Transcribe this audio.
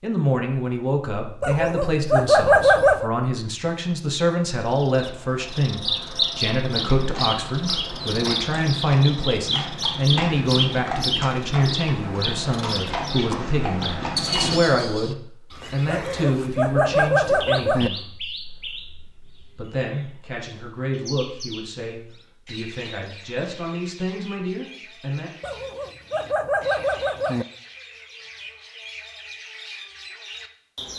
In the morning, when he woke up, they had the place to themselves, for on his instructions the servants had all left first thing, Janet and the cook to Oxford, where they would try and find new places, and Nanny going back to the cottage near Tangy where her son lived, who was the pigging man. Swear I would, and that too if you were changed to anything. But then, catching her grave look, he would say, "Do you think I jest on these things, my dear?" And that...